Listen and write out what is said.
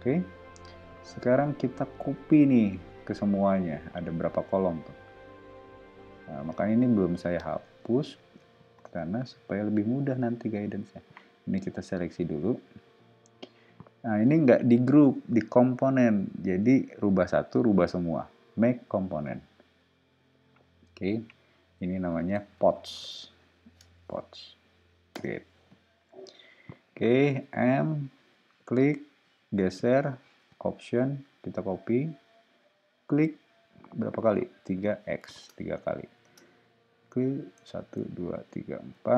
Oke, sekarang kita copy nih ke semuanya. Ada berapa kolom tuh? Nah, makanya ini belum saya hapus karena supaya lebih mudah nanti guidance-nya. Ini kita seleksi dulu. Nah, ini nggak di grup, di komponen. Jadi rubah satu, rubah semua. Make komponen. Oke, ini namanya pods. Create. Oke, klik, geser, option, kita copy, klik berapa kali? 3x, 3 kali. Klik 1, 2, 3, 4.